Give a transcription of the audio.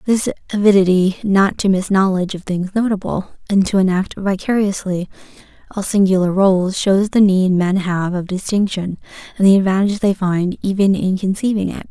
This avidity not to miss knowledge of things notable, and to enact vicariously all singular roles, shows the need men have of distinction, and the advantage they find even in conceiving it.